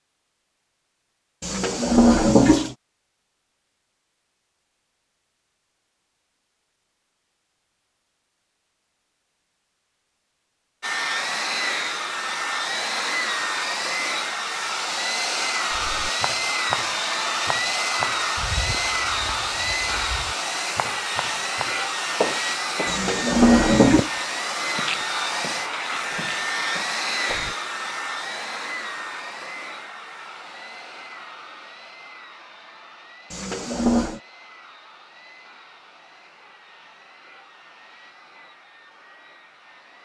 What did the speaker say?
(no speech)